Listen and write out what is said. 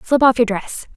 Flip off your dress.